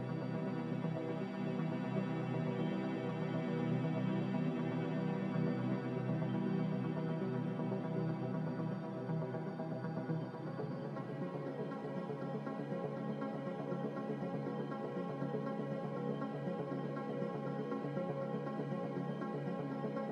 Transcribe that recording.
(no speech)